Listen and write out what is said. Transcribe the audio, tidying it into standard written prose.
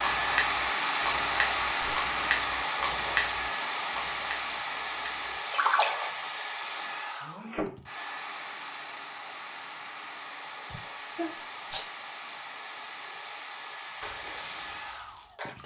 (no speech)